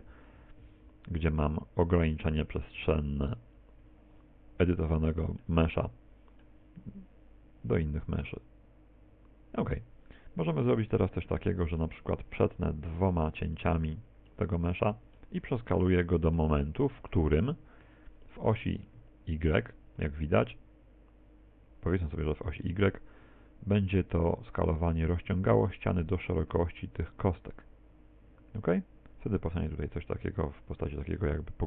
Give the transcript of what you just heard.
gdzie mam ograniczenie przestrzenne edytowanego mesha do innych meszy. OK. Możemy zrobić teraz coś takiego, że na przykład przetnę 2 cięciami tego mesha i przeskaluję go do momentu, w którym w osi Y, jak widać, powiedzmy sobie, że w osi Y będzie to skalowanie rozciągało ściany do szerokości tych kostek. OK? Wtedy powstanie tutaj coś takiego w postaci takiego jakby